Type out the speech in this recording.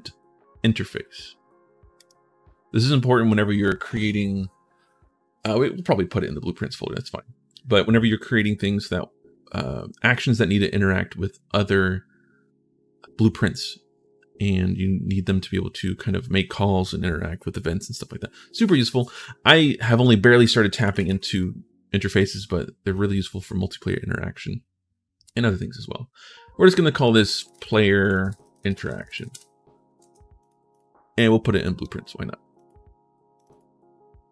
interface. This is important whenever you're creating, we'll probably put it in the blueprints folder, that's fine. But whenever you're creating things that, actions that need to interact with other blueprints, and you need them to be able to kind of make calls and interact with events and stuff like that. Super useful. I have only barely started tapping into interfaces, but they're really useful for multiplayer interaction and other things as well. We're just going to call this player interaction. And we'll put it in blueprints. Why not?